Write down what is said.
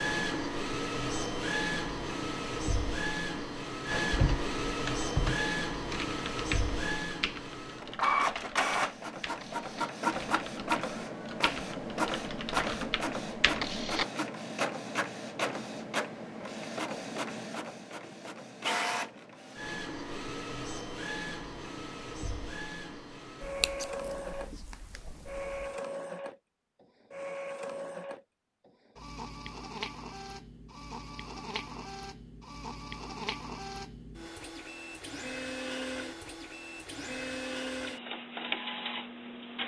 (no speech)